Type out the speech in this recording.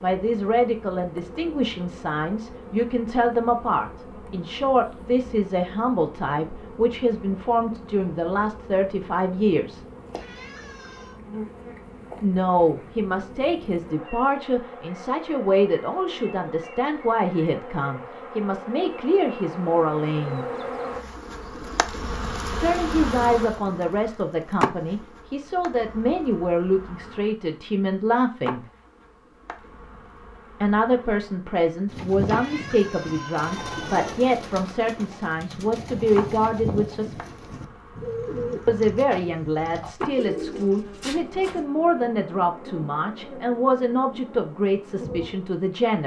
By these radical and distinguishing signs, you can tell them apart. In short, this is a humble type which has been formed during the last 35 years. No, he must take his departure in such a way that all should understand why he had come. He must make clear his moral aim. Turning his eyes upon the rest of the company, he saw that many were looking straight at him and laughing. Another person present was unmistakably drunk, but yet from certain signs was to be regarded with suspicion. He was a very young lad, still at school, who had taken more than a drop too much, and was an object of great suspicion to the general.